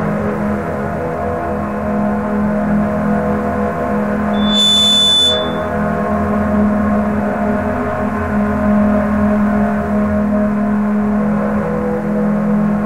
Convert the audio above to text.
(no speech)